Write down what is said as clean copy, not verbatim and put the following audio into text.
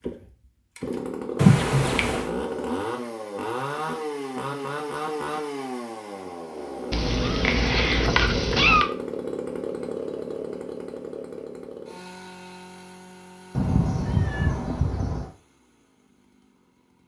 (no speech)